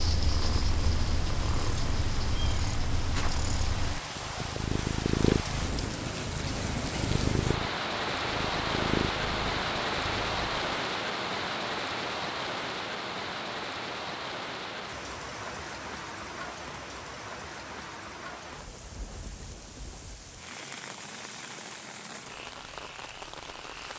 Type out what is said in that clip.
(no speech)